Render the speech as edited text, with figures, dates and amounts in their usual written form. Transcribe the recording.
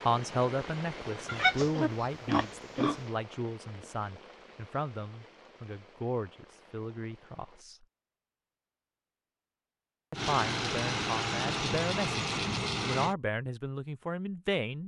Hans held up a necklace of blue and white beads that glistened like jewels in the sun, and from them hung a gorgeous filigree cross. I find the Baron Conrad to bear a message, when our Baron has been looking for him in vain.